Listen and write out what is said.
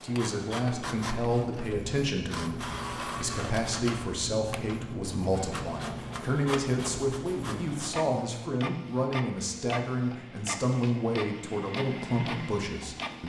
He was at last compelled to pay attention to them. His capacity for self-hate was multiplying. Turning his head swiftly, the youth saw his friend running in a staggering and stumbling way toward a little clump of bushes.